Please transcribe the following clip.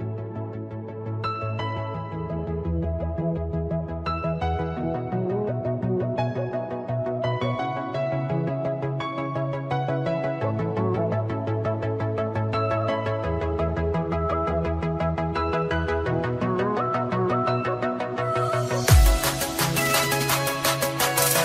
(no speech)